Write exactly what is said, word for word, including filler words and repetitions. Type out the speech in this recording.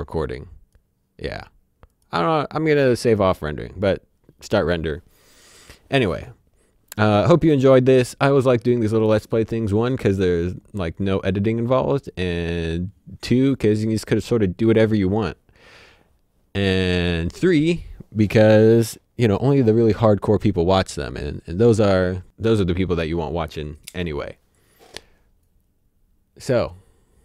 recording. Yeah. I don't know. I'm going to save off rendering, but start render. Anyway, uh, hope you enjoyed this. I always like doing these little Let's Play things. One, because there's like no editing involved. And two, because you just could sort of do whatever you want. And three, because, you know, only the really hardcore people watch them. And, and those are those are the people that you want watching anyway. So,